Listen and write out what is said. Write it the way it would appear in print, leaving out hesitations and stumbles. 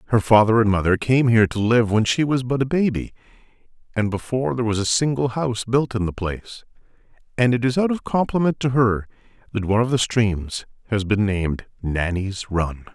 Her father and mother came here to live when she was but a baby, and before there was a single house built in the place. And it is out of compliment to her that one of the streams has been named Nanny's Run.